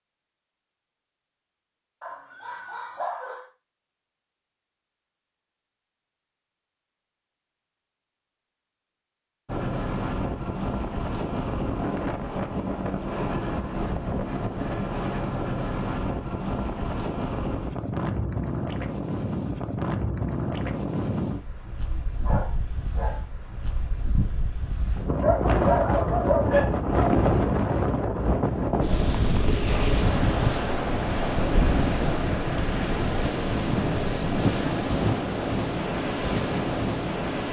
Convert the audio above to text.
(no speech)